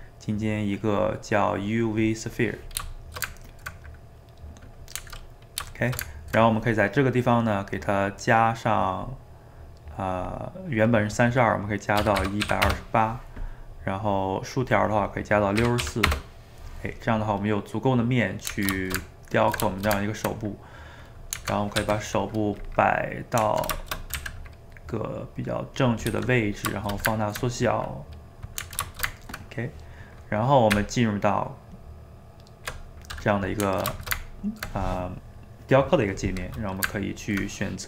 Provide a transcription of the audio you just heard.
进阶一个叫 UV Sphere。OK， 然后我们可以在这个地方呢给它加上，原本是32，我们可以加到128，然后竖条的话可以加到64。哎，这样的话我们有足够的面去雕刻我们这样一个手部，然后我们可以把手部摆到个比较正确的位置，然后放大缩小。OK， 然后我们进入到这样的一个雕刻的一个界面，然后我们可以去选择